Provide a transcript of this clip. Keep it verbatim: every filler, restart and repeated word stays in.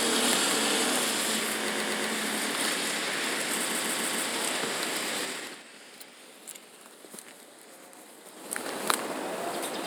(no speech)